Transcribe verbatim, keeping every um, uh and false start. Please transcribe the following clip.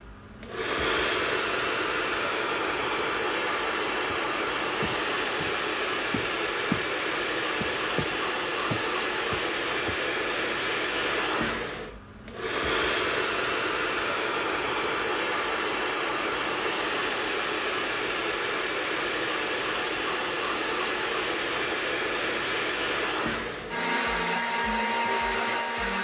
(no speech)